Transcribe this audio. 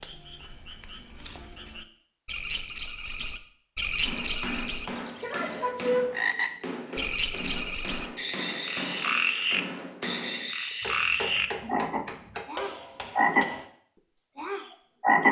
Can I touch you? Zach. Zach.